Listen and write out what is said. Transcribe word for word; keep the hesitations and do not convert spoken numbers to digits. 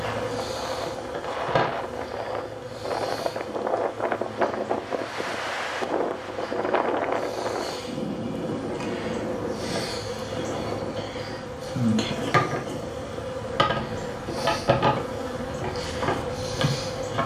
Okay.